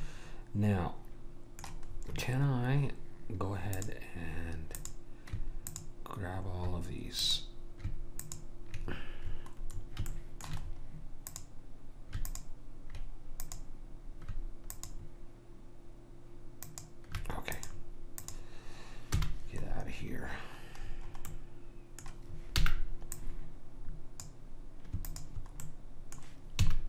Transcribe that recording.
Now, can I go ahead and grab all of these? Okay. Get out of here.